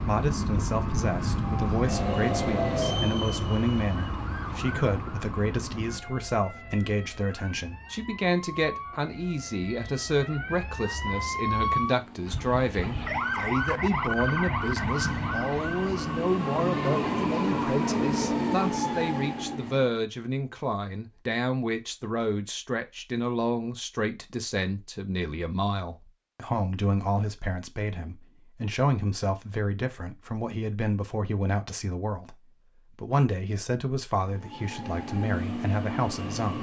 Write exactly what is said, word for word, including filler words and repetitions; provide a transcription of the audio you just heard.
Modest and self-possessed, with a voice of great sweetness and a most winning manner, she could, with the greatest ease to herself, engage their attention. She began to get uneasy at a certain recklessness in her conductor's driving. They that be born in a business always know more about it than any prentice. Thus they reached the verge of an incline, down which the road stretched in a long, straight descent of nearly a mile. Home doing all his parents bade him, and showing himself very different from what he had been before he went out to see the world. But one day he said to his father that he should like to marry and have a house of his own.